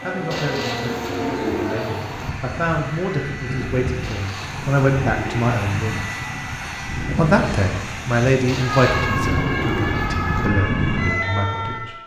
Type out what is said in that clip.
Having got over I found more difficulties waiting for me when I went back to my own room. On that day, my lady invited herself to drink tea below in my cottage.